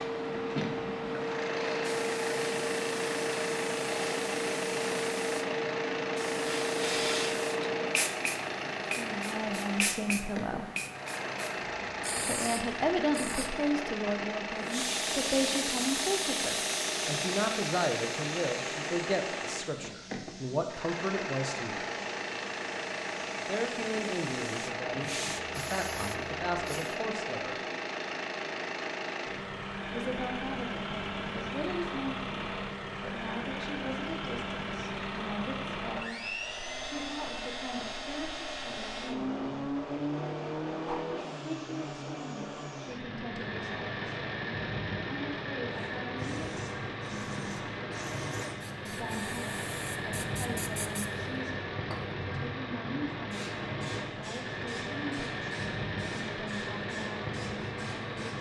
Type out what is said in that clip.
Pillow. But Ed had evidently proposed to Lord Warburton that they should come and stay with her. I do not desire to live to forget the description, and what comfort it was to me. There came in Indians again, a fat pump with a basket of horse liver. Isabel thought of it, as good as new, but now that she was at a distance, and under the stars, she thought of the kind of spiritual